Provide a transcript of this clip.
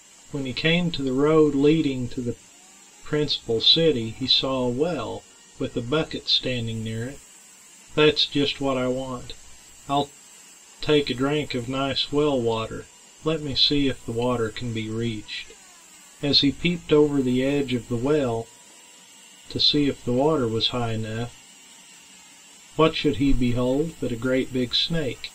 When he came to the road leading to the principal city, he saw a well with a bucket standing near it. "That's just what I want. I'll take a drink of nice well water. Let me see if the water can be reached." As he peeped over the edge of the well to see if the water was high enough, what should he behold but a great big snake.